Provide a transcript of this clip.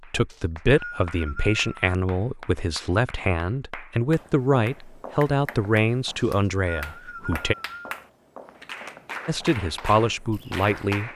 took the bit of the impatient animal with his left hand, and with the right held out the reins to Andrea, who tested his polished boot lightly